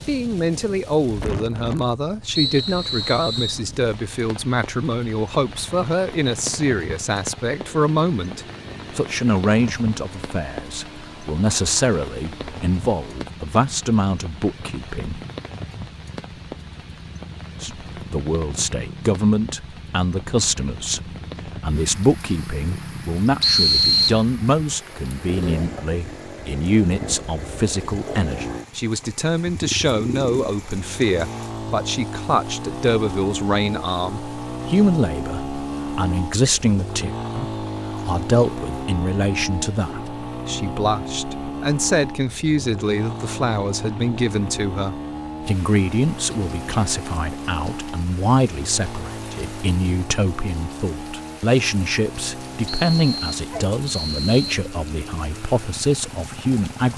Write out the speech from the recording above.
Being mentally older than her mother, she did not regard Mrs. Durbeyfield's matrimonial hopes for her in a serious aspect for a moment. Such an arrangement of affairs will necessarily involve a vast amount of bookkeeping. The world state government and the customers, and this bookkeeping will naturally be done most conveniently in units of physical energy. She was determined to show no open fear, but she clutched at d'Urberville's rein arm. Human labour and existing material are dealt with in relation to that. She blushed and said confusedly that the flowers had been given to her. Ingredients will be classified out and widely separated in utopian thought. Relationships, depending as it does on the nature of the hypothesis of human agriculture,